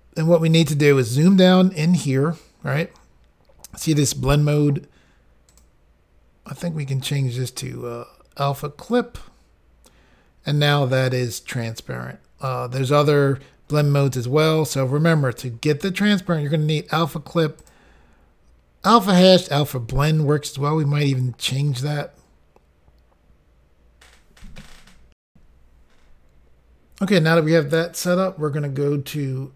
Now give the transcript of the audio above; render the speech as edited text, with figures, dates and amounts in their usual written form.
then what we need to do is zoom down in here, right? See this blend mode? I think we can change this to alpha clip. And now that is transparent. There's other blend modes as well. So remember, to get the transparent, you're going to need alpha clip. Alpha hash, alpha blend works as well. We might even change that. Okay, now that we have that set up, we're going to go to